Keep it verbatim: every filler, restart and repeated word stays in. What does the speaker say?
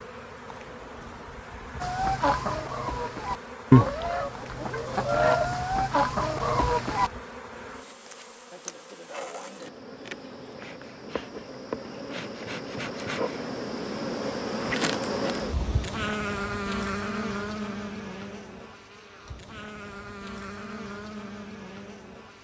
(no speech)